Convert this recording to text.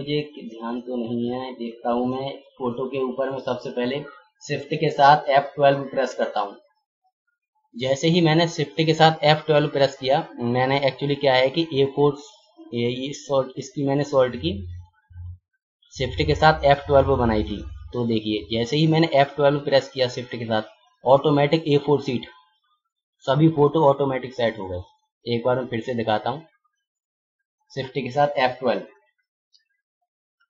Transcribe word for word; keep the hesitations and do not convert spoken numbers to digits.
मुझे ध्यान तो नहीं है, देखता हूँ मैं फोटो के ऊपर में सबसे पहले शिफ्ट के साथ एफ ट्वेल्व प्रेस करता हूँ। जैसे ही मैंने शिफ्ट के साथ एफ ट्वेल्व प्रेस किया, मैंने एक्चुअली क्या है कि ए फोर सॉल्ट इसकी मैंने सॉल्ट की शिफ्ट के साथ एफ ट्वेल्व बनाई थी। तो देखिए जैसे ही मैंने एफ ट्वेल्व प्रेस किया शिफ्ट के साथ, ऑटोमेटिक ए फोर सीट सभी फोटो ऑटोमेटिक सेट हो गए। एक बार मैं फिर से दिखाता हूँ, शिफ्ट के साथ एफ ट्वेल्व